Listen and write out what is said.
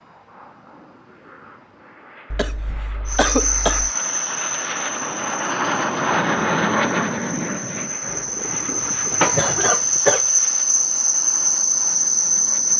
(no speech)